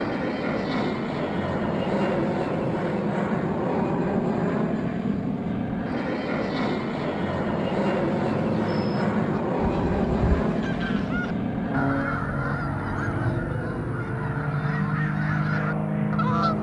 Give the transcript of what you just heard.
(no speech)